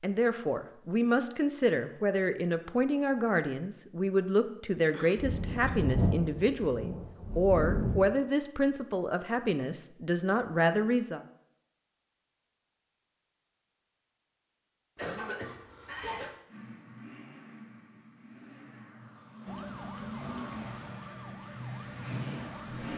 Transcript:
and therefore we must consider whether in appointing our guardians we would look to their greatest happiness individually, or whether this principle of happiness does not rather reside